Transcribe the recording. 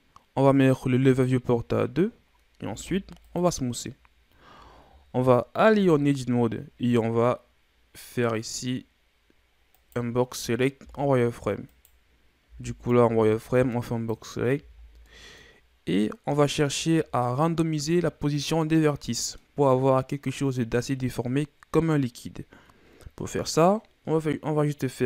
On va mettre le lever viewport à 2 et ensuite on va smoother. On va aller en edit mode et on va faire ici un box select en wireframe. Du coup là en wireframe on fait un box select et on va chercher à randomiser la position des vertices pour avoir quelque chose d'assez déformé comme un liquide. Pour faire ça, on va juste faire